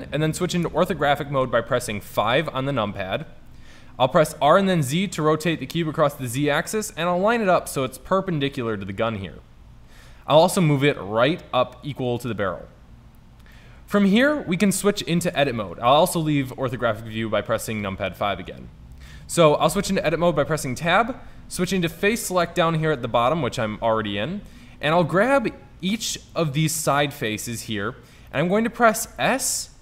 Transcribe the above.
and then switch into orthographic mode by pressing 5 on the numpad. I'll press R and then Z to rotate the cube across the Z axis, and I'll line it up so it's perpendicular to the gun here. I'll also move it right up equal to the barrel. From here, we can switch into edit mode. I'll also leave orthographic view by pressing numpad 5 again. So I'll switch into edit mode by pressing tab, switch into face select down here at the bottom, which I'm already in, and I'll grab each of these side faces here, and I'm going to press S